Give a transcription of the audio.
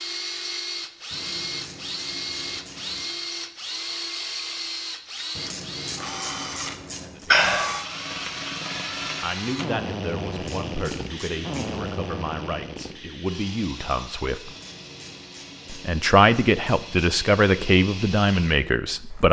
I knew that if there was one person who could aid me to recover my rights, it would be you, Tom Swift. And tried to get help to discover the Cave of the Diamond Makers, but